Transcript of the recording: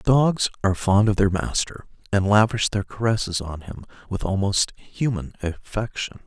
Dogs are fond of their master and lavish their caresses on him with almost human affection.